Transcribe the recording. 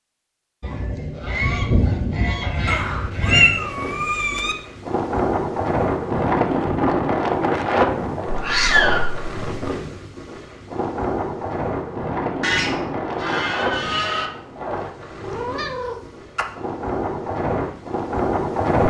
(no speech)